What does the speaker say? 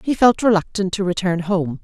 he felt reluctant to return home,